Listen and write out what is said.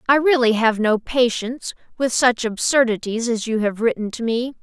I really have no patience with such absurdities as you have written to me.